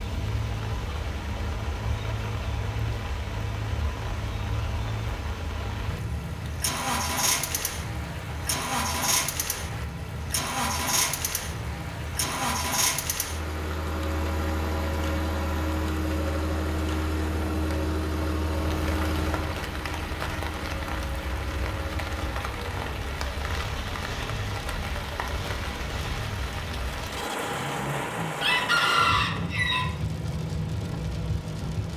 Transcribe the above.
(no speech)